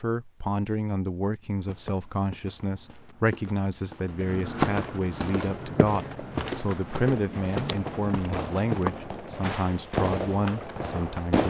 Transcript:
deeper pondering on the workings of self-consciousness recognizes that various pathways lead up to God. So the primitive man, in forming his language, sometimes trod one, sometimes